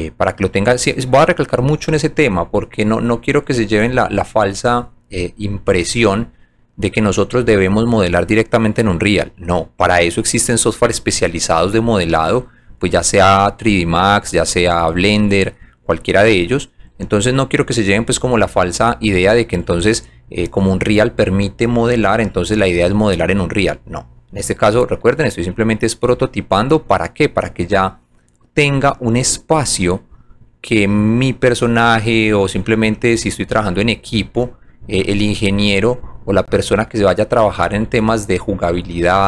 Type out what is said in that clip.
para que lo tengan. Sí, voy a recalcar mucho en ese tema porque no quiero que se lleven la falsa impresión de que nosotros debemos modelar directamente en Unreal. No, para eso existen software especializados de modelado, pues ya sea 3D Max, ya sea Blender, cualquiera de ellos. Entonces no quiero que se lleven pues como la falsa idea de que entonces como Unreal permite modelar, entonces la idea es modelar en Unreal. No, en este caso recuerden, estoy simplemente prototipando. ¿Para qué? Para que ya tenga un espacio que mi personaje, o simplemente si estoy trabajando en equipo, el ingeniero o la persona que se vaya a trabajar en temas de jugabilidad,